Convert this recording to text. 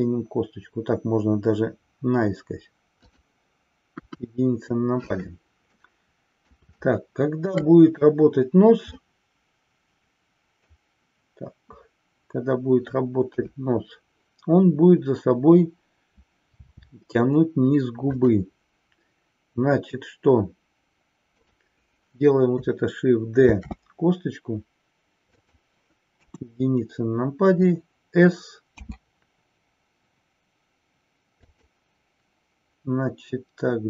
косточку. Так можно даже наискось. Единица на палец. Так, когда будет работать нос? Так, когда будет работать нос, он будет за собой тянуть низ губы. Значит, что? Делаем вот это Shift-D косточку. Единица на нампаде. S. Значит, так,